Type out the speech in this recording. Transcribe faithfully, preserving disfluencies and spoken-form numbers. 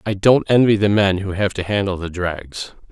I don't envy the men who have to handle the dregs.